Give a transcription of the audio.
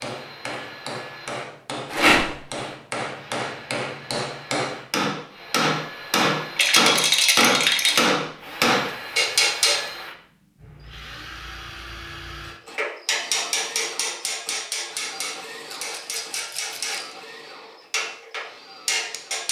(no speech)